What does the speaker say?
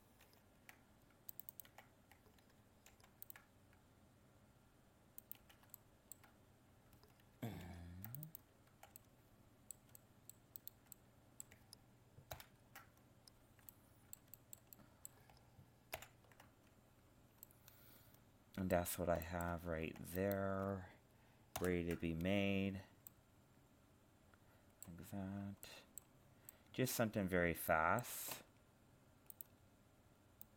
And that's what I have right there, ready to be made. Like that. Just something very fast.